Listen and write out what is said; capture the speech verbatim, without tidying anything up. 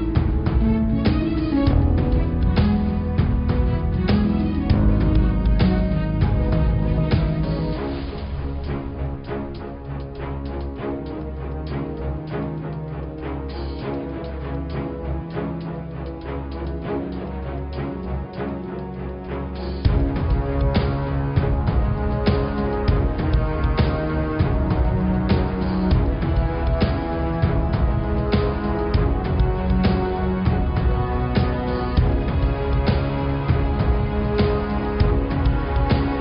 (no speech)